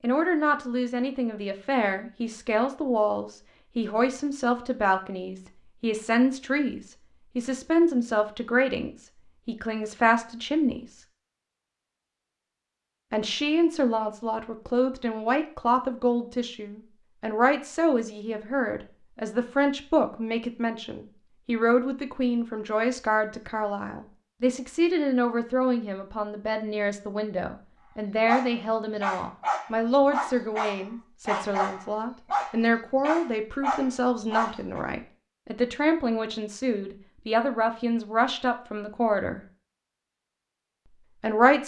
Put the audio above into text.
In order not to lose anything of the affair, he scales the walls, he hoists himself to balconies, he ascends trees, he suspends himself to gratings, he clings fast to chimneys. And she and Sir Launcelot were clothed in white cloth of gold tissue, and right so as ye have heard, as the French book maketh mention, he rode with the Queen from Joyous Gard to Carlisle. They succeeded in overthrowing him upon the bed nearest the window, and there they held him in awe. My lord Sir Gawain, said Sir Launcelot, in their quarrel they proved themselves not in the right. At the trampling which ensued, the other ruffians rushed up from the corridor. And right